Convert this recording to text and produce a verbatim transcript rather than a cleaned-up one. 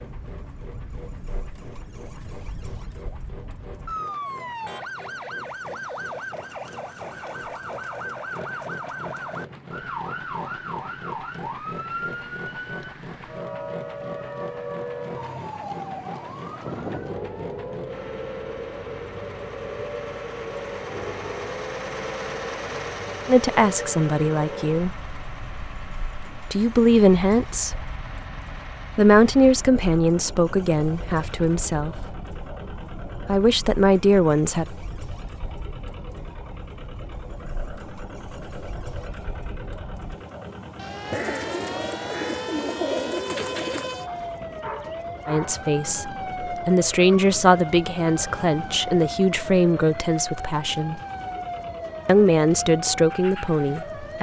I wanted to ask somebody like you, do you believe in hants? The mountaineer's companion spoke again, half to himself. I wish that my dear ones had... Giant's face, and the stranger saw the big hands clench and the huge frame grow tense with passion. The young man stood stroking the pony,